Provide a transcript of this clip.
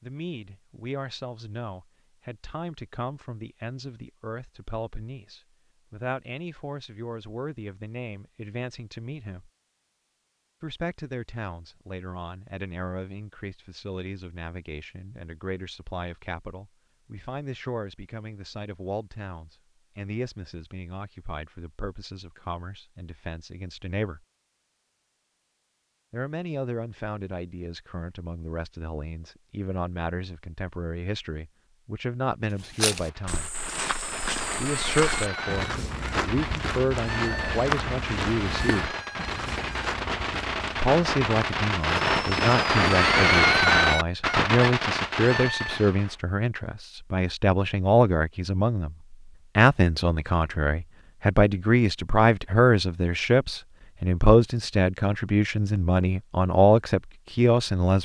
The Mede, we ourselves know, had time to come from the ends of the earth to Peloponnese, without any force of yours worthy of the name advancing to meet him. With respect to their towns, later on, at an era of increased facilities of navigation and a greater supply of capital, we find the shores becoming the site of walled towns, and the isthmuses being occupied for the purposes of commerce and defense against a neighbor. There are many other unfounded ideas current among the rest of the Hellenes, even on matters of contemporary history, which have not been obscured by time. We assert, therefore, that we conferred on you quite as much as you received. The policy of Lacedaemon was not to wreck her allies, but merely to secure their subservience to her interests by establishing oligarchies among them. Athens, on the contrary, had by degrees deprived hers of their ships, and imposed instead contributions in money on all except Chios and Lesbos.